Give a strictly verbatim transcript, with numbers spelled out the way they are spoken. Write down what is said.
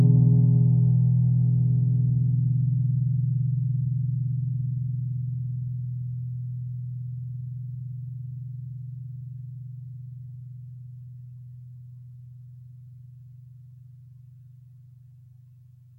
(no speech)